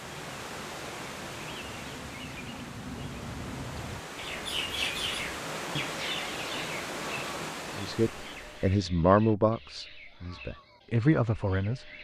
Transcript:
He's good. And his marmo box on his back. Every other foreigners